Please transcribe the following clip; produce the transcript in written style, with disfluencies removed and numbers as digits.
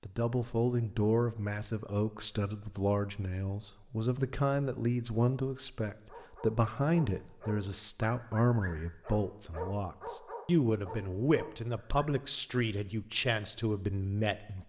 The double folding door of massive oak studded with large nails was of the kind that leads one to expect that behind it there is a stout armory of bolts and locks. You would have been whipped in the public street had you chanced to have been met in